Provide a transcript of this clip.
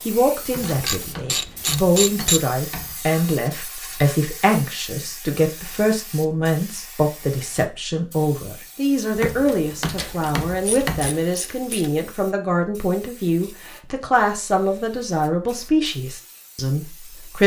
He walked in rapidly, bowing to right and left, as if anxious to get the first moments of the reception over. These are the earliest to flower, and with them it is convenient from the garden point of view to class some of the desirable species.